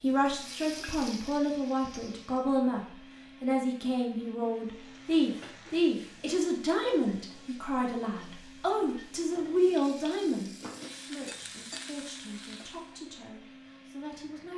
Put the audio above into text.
He rushed straight upon poor little Whitethorn to gobble him up, and as he came he roared, "Thief! Thief! It is a diamond!" he cried aloud. "Oh, 'tis a real diamond!" Smirched and scorched him from top to toe, so that he was no